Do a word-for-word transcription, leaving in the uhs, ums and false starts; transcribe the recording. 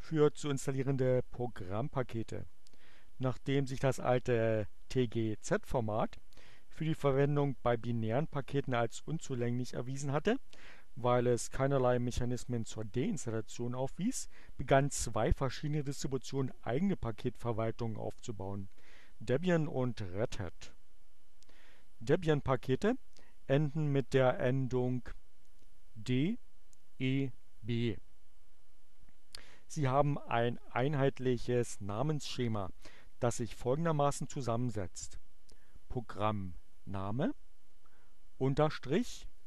für zu installierende Programmpakete. Nachdem sich das alte T G Z-Format für die Verwendung bei binären Paketen als unzulänglich erwiesen hatte, weil es keinerlei Mechanismen zur Deinstallation aufwies, begannen zwei verschiedene Distributionen eigene Paketverwaltungen aufzubauen: Debian und Red Hat. Debian-Pakete enden mit der Endung D E B. Sie haben ein einheitliches Namensschema, das sich folgendermaßen zusammensetzt: Programmname, Unterstrich,